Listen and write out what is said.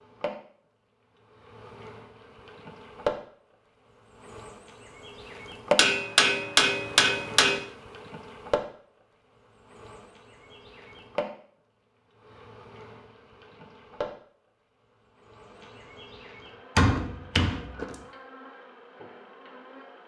(no speech)